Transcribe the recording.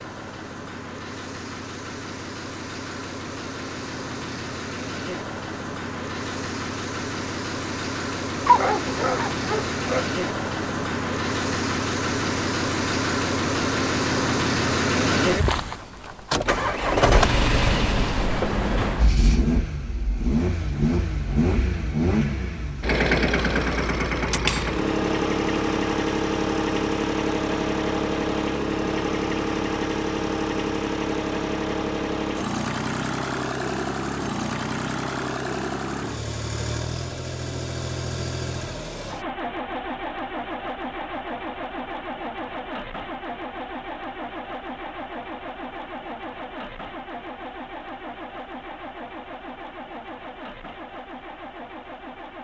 (no speech)